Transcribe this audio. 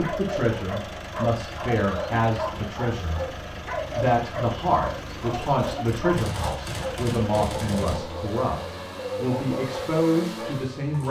the treasure must bear as the treasure, that the heart, which haunts the treasure house, where the moth and rust corrupt, will be exposed to the same